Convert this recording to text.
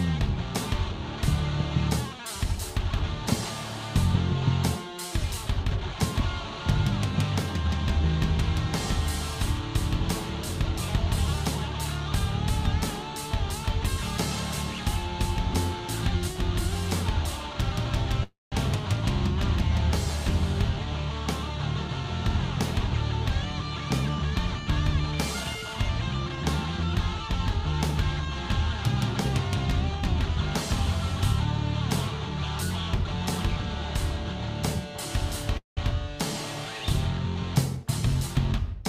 (no speech)